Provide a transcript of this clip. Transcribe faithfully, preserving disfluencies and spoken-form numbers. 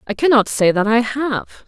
I cannot say that I have.